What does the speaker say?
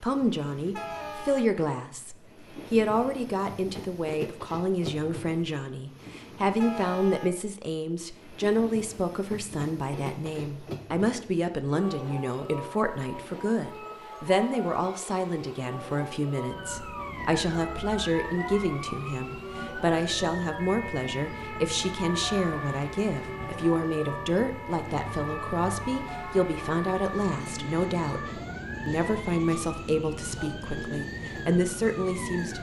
Come, Johnny, fill your glass. He had already got into the way of calling his young friend Johnny, having found that Mrs. Ames generally spoke of her son by that name. I must be up in London, you know, in a fortnight for good. Then they were all silent again for a few minutes. I shall have pleasure in giving to him, but I shall have more pleasure if she can share what I give. If you are made of dirt, like that fellow Crosby, you'll be found out at last, no doubt. Never find myself able to speak quickly, and this certainly seems to